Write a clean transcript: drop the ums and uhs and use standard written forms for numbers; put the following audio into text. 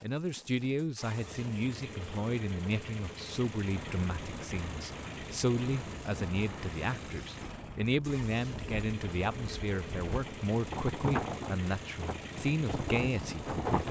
In other studios, I had seen music employed in the making of soberly dramatic scenes, solely as an aid to the actors, enabling them to get into the atmosphere of their work more quickly and naturally. A scene of gaiety